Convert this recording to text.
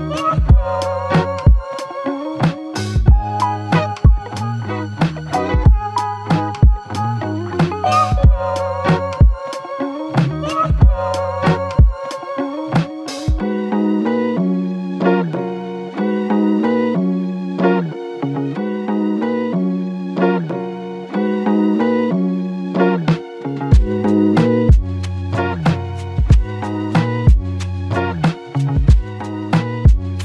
(no speech)